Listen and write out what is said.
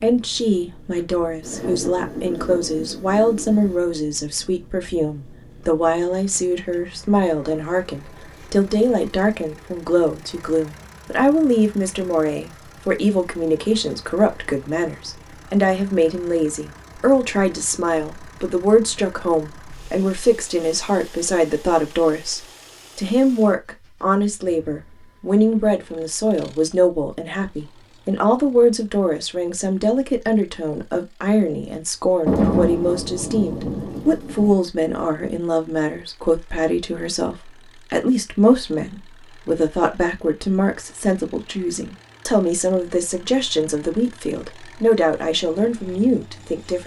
And she, my Doris, whose lap encloses wild summer roses of sweet perfume, the while I sued her, smiled and hearkened, till daylight darkened from glow to gloom. But I will leave Mr. Moray, for evil communications corrupt good manners, and I have made him lazy. Earl tried to smile, but the words struck home, and were fixed in his heart beside the thought of Doris. To him work, honest labor, winning bread from the soil, was noble and happy. In all the words of Doris rang some delicate undertone of irony and scorn for what he most esteemed. "What fools men are in love matters," quoth Patty to herself. "At least most men," with a thought backward to Mark's sensible choosing. "Tell me some of the suggestions of the wheat field. No doubt I shall learn from you to think differently."